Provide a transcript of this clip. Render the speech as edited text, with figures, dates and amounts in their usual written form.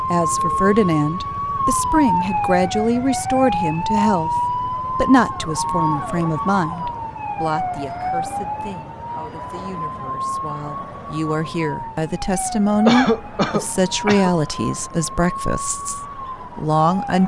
As for Ferdinand, the spring had gradually restored him to health, but not to his former frame of mind. Blot the accursed thing out of the universe while you are here, by the testimony of such realities as breakfasts, long